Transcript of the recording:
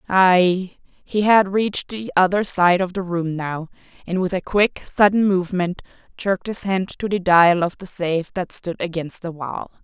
He had reached the other side of the room now, and with a quick, sudden movement, jerked his hand to the dial of the safe that stood against the wall.